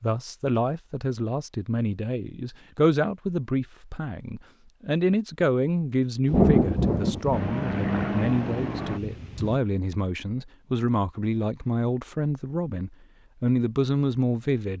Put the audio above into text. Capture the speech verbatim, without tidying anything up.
Thus the life that has lasted many days goes out with a brief pang, and in its going gives new vigour to the strong that have had many days to live. Lively in his motions, was remarkably like my old friend the robin, only the bosom was more vivid